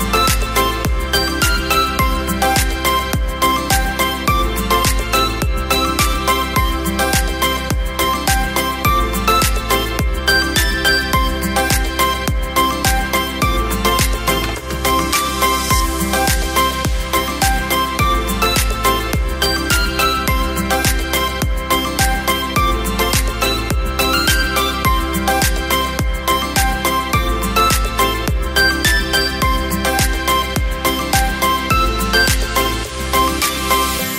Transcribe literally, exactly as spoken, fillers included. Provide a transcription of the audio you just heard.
(no speech)